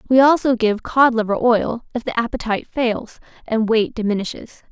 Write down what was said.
We also give cod liver oil if the appetite fails and weight diminishes.